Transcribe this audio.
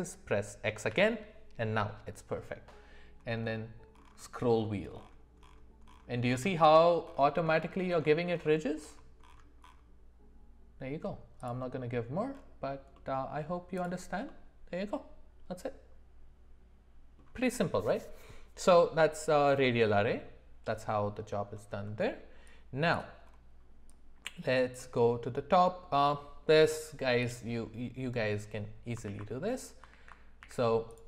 press X again, and now it's perfect. And then scroll wheel. And do you see how automatically you're giving it ridges? There you go. I'm not going to give more, but I hope you understand. There you go. That's it. Pretty simple, right? So that's a radial array. That's how the job is done there. Now, let's go to the top. This, guys, you guys can easily do this. So